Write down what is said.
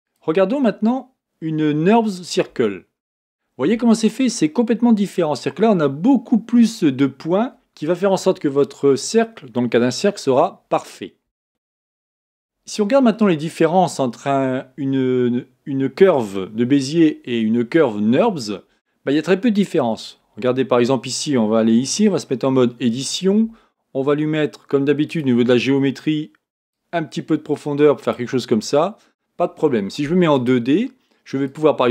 Regardons maintenant une NURBS Circle. Vous voyez comment c'est fait? C'est complètement différent. C'est-à-dire que là, on a beaucoup plus de points qui va faire en sorte que votre cercle, dans le cas d'un cercle, sera parfait. Si on regarde maintenant les différences entre une curve de Bézier et une curve NURBS, il y a très peu de différence. Regardez par exemple ici, on va aller ici, on va se mettre en mode édition. On va lui mettre, comme d'habitude, au niveau de la géométrie, un petit peu de profondeur pour faire quelque chose comme ça. Pas de problème. Si je me mets en 2D, je vais pouvoir par exemple